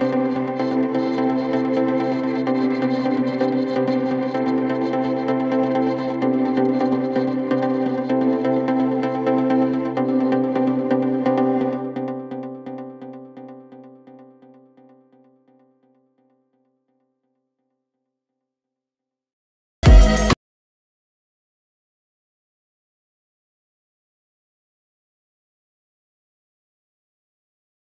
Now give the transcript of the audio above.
(no speech)